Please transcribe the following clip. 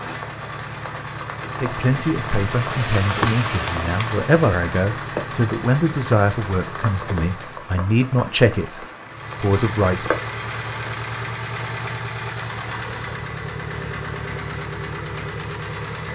Take plenty of paper and pens and ink with me now, wherever I go, so that when the desire for work comes to me, I need not check it. Pause of writing.